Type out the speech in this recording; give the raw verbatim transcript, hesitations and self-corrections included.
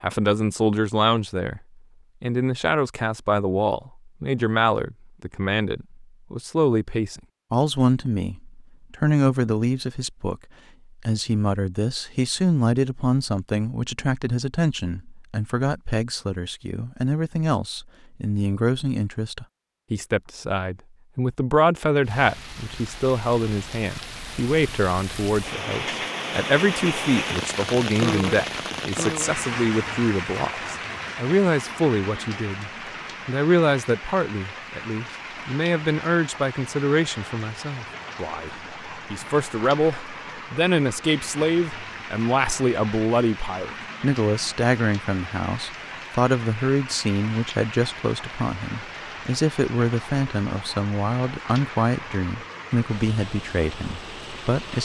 Half a dozen soldiers lounged there, and in the shadows cast by the wall, Major Mallard, the commandant, was slowly pacing. "All's one to me." Turning over the leaves of his book, as he muttered this, he soon lighted upon something which attracted his attention, and forgot Peg Sliderskew and everything else in the engrossing interest. He stepped aside, and with the broad feathered hat which he still held in his hand, he waved her on towards the house. At every two feet which the hole gained in depth, they successively withdrew the blocks. I realized fully what you did, and I realized that partly, at least, you may have been urged by consideration for myself. Why, he's first a rebel, then an escaped slave, and lastly a bloody pirate. Nicholas, staggering from the house, thought of the hurried scene which had just closed upon him, as if it were the phantom of some wild, unquiet dream. Nickleby had betrayed him, but